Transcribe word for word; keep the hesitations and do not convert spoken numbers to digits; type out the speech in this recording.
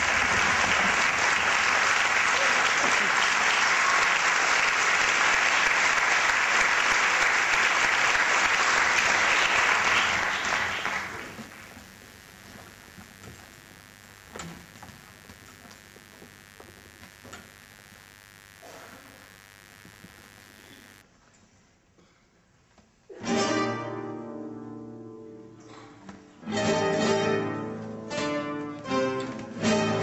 (no speech)